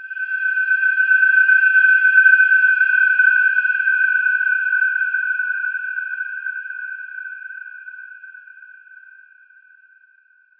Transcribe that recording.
(no speech)